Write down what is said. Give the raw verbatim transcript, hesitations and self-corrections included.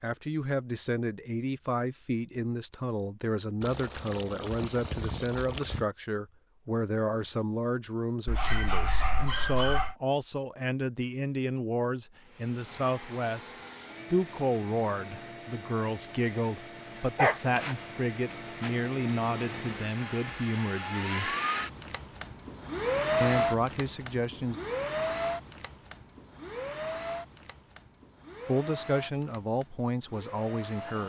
After you have descended eighty-five feet in this tunnel, there is another tunnel that runs up to the center of the structure, where there are some large rooms or chambers. And so also ended the Indian Wars in the Southwest. Duco roared, the girls giggled, but the satin frigate merely nodded to them good-humoredly. And brought his suggestions. Full discussion of all points was always encouraged.